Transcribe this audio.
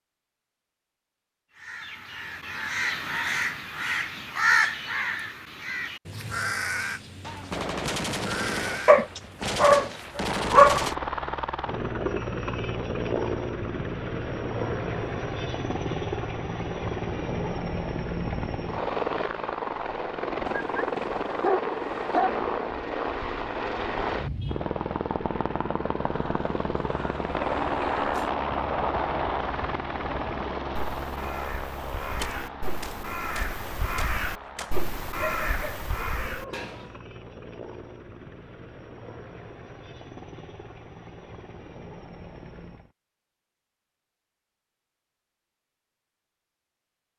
(no speech)